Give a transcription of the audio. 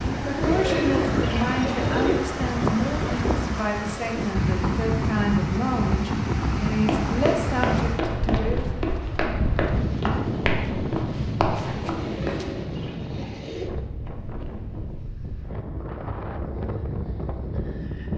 Proportional mind understands more things by the second and third kind of knowledge and is less subject to it.